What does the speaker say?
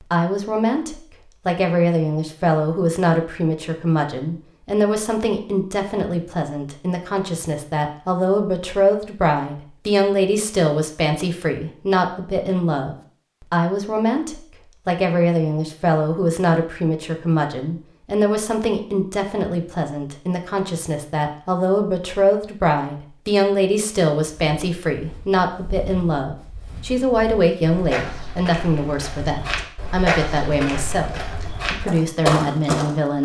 I was romantic, like every other youngish fellow who was not a premature curmudgeon, and there was something indefinitely pleasant in the consciousness that, although a betrothed bride, the young lady still was fancy-free, not a bit in love. I was romantic, like every other youngish fellow who was not a premature curmudgeon, and there was something indefinitely pleasant in the consciousness that, although a betrothed bride, the young lady still was fancy-free, not a bit in love. She's a wide-awake young lady, and nothing the worse for that. I'm a bit that way myself. Produce their madman and villain.